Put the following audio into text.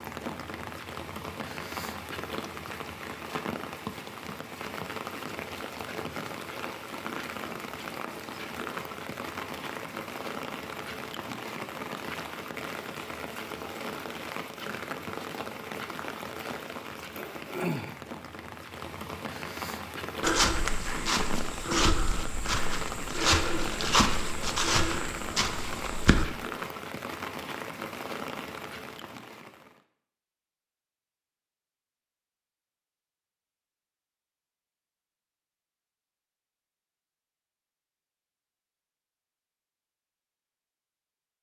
(no speech)